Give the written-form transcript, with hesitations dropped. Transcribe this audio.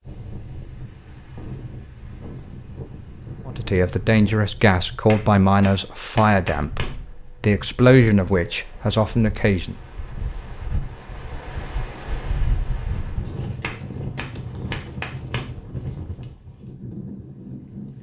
quantity of the dangerous gas called by miners fire damp, the explosion of which has often occasioned